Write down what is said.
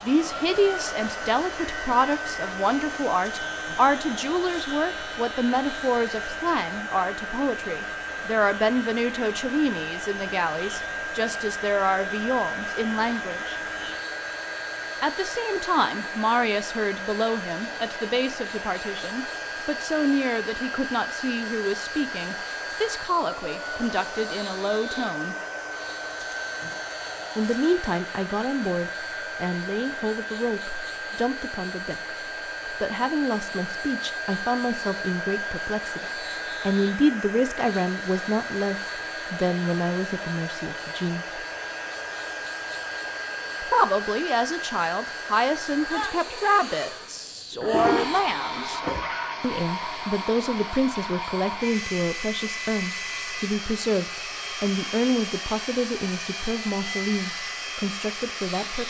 These hideous and delicate products of wonderful art are to jeweller's work what the metaphors of slang are to poetry. There are Benvenuto Cellinis in the galleys, just as there are Villons in language. At the same time Marius heard below him, at the base of the partition, but so near that he could not see who was speaking, this colloquy conducted in a low tone. In the meantime I got on board, and laying hold of a rope, jumped upon the deck. But having lost my speech, I found myself in great perplexity, and indeed the risk I ran was not less than when I was at the mercy of the genie. Probably, as a child, Hyacinth had kept rabbits or lambs in the air, but those of the princess were collected into a precious urn to be preserved, and the urn was deposited in a superb mausoleum constructed for that purpose.